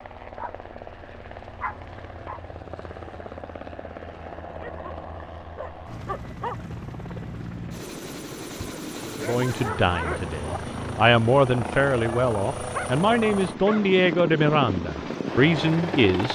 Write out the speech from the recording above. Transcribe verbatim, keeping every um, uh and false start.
Going to dine today. I am more than fairly well off, and my name is Don Diego de Miranda. Reason is